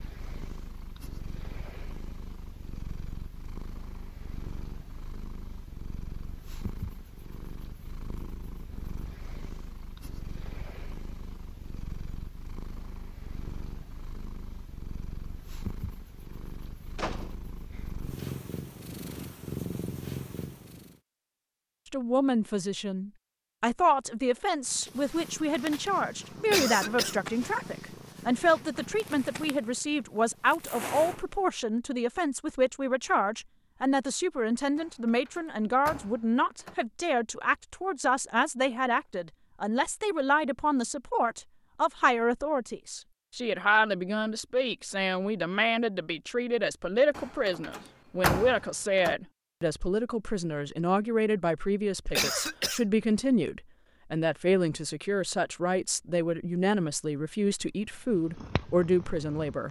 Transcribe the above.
A woman physician. I thought of the offense with which we had been charged, merely that of obstructing traffic, and felt that the treatment that we had received was out of all proportion to the offense with which we were charged, and that the superintendent, the matron, and guards would not have dared to act towards us as they had acted, unless they relied upon the support of higher authorities. She had hardly begun to speak, saying we demanded to be treated as political prisoners, when Whitaker said, as political prisoners inaugurated by previous pickets should be continued, and that failing to secure such rights, they would unanimously refuse to eat food or do prison labor.